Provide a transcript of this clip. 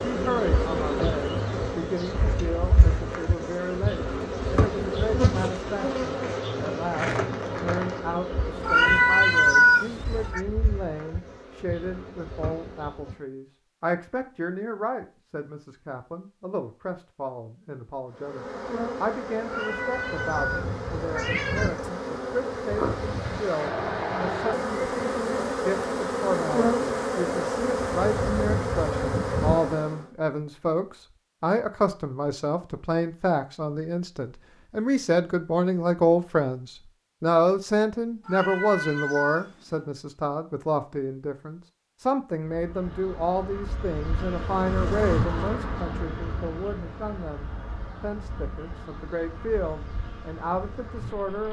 We heard on our way, beginning to feel as if they were very late, and it was a great satisfaction at last to turn out the stony highway into a green lane shaded with old apple trees. "I expect you're near right," said Mrs. Kaplan, a little crestfallen and apologetic. I began to respect the Bowdens for their inheritance of good taste and skill and a certain gift of formality. You could see it right in their expression, all them Evans folks. I accustomed myself to plain facts on the instant, and we said good morning like old friends. "No, Santon never was in the war," said Mrs. Todd with lofty indifference. "Something made them do all these things in a finer way than most country people would have done them. Fence thickets of the great field, and out of the disorder